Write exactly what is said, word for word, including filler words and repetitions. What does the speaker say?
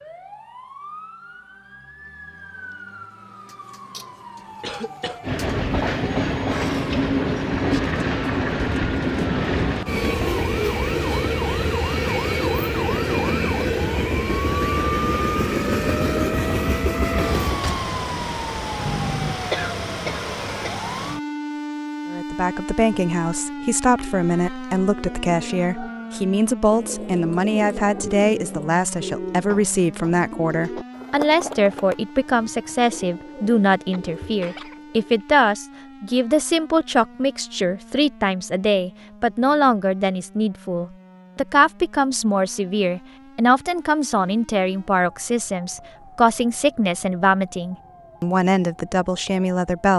Back of the banking house, he stopped for a minute and looked at the cashier. He means a bolt, and the money I've had today is the last I shall ever receive from that quarter. Unless therefore it becomes excessive, do not interfere. If it does, give the simple chalk mixture three times a day, but no longer than is needful. The cough becomes more severe, and often comes on in tearing paroxysms, causing sickness and vomiting. One end of the double chamois leather belt